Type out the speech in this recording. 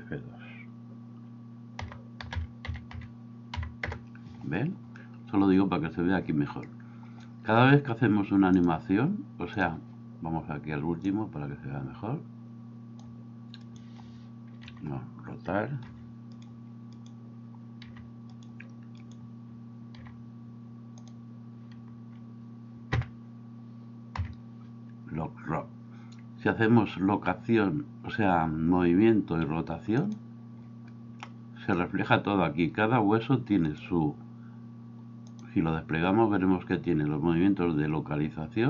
F2. ¿Ven? Esto lo digo para que se vea aquí mejor. Cada vez que hacemos una animación, o sea, vamos aquí al último para que se vea mejor. No, rotar. Lock. Si hacemos locación, o sea, movimiento y rotación, se refleja todo aquí. Cada hueso tiene su... Si lo desplegamos veremos que tiene los movimientos de localización